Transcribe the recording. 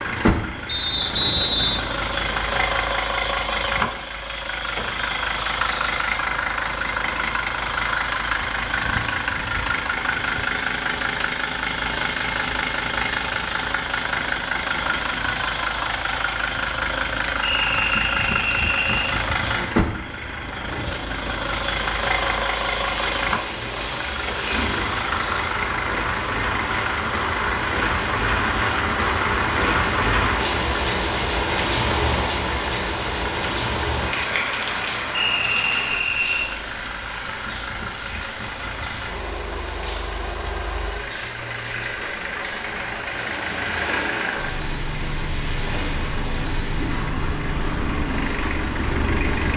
(no speech)